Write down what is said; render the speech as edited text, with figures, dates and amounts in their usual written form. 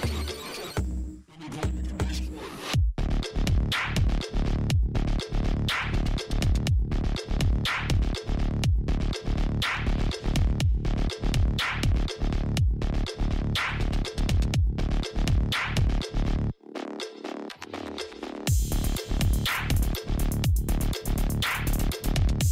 (no speech)